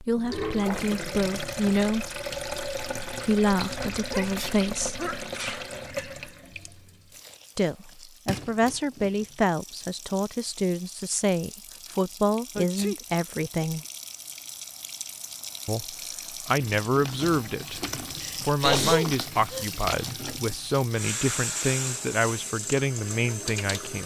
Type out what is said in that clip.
You'll have plenty of both, you know? He laughed at the Pole's face. Still, as Professor Billy Phelps has taught his students to say, football isn't everything. Well, I never observed it, for my mind is occupied with so many different things that I was forgetting the main thing I came